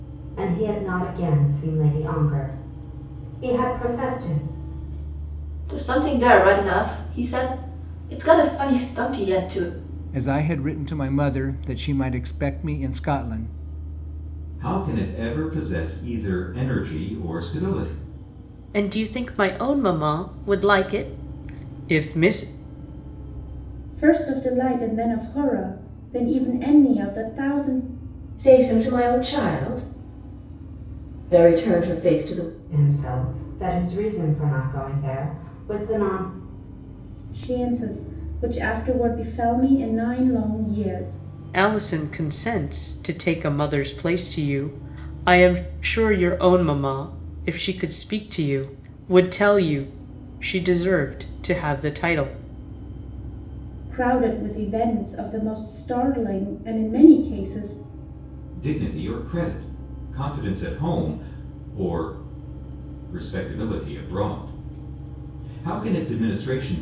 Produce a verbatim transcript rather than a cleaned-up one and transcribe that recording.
and he had not again seen Lady Ongar. He had professed it. "There's something there, right enough," he said. "It's got a funny stumpy end to it." As I had written to my mother that she might expect me in Scotland. How can it ever possess either energy or stability? And do you think my own mamma would like it? If Miss... First of delight and then of horror, than even any of the thousand... Say so to my own child? Mary turned her face to the... himself, that his reason for not going there was the non... chances which afterward befell me in nine long years. Allison consents to take a mother's place to you. I am sure your own mamma, if she could speak to you, would tell you she deserved to have the title. Crowded with events of the most startling and in many cases dignity or credit, confidence at home or respectability abroad. How can its administration